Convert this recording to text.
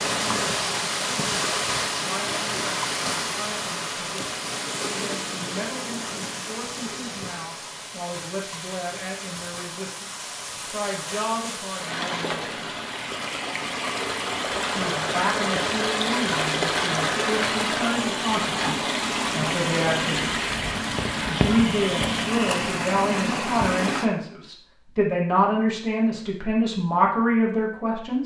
Let's bled at in their resistance. Try jaws apart and back in the trying to concentrate after the action. Breathe in to rally and honor and senses. Did they not understand the stupendous mockery of their questions?